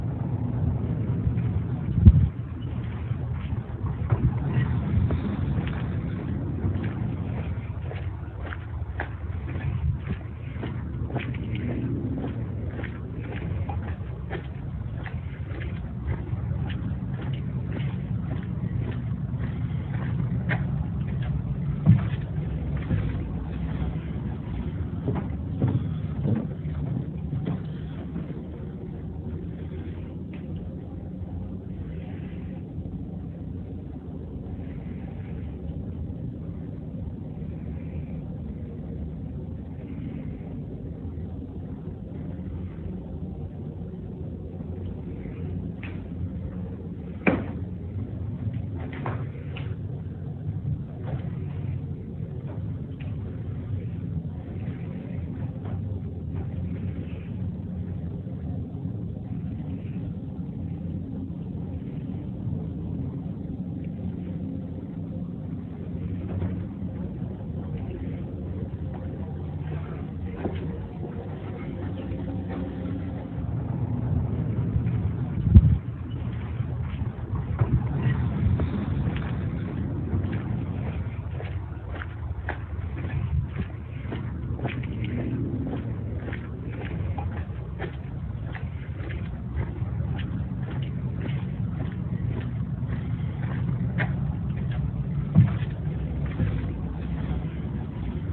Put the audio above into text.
(no speech)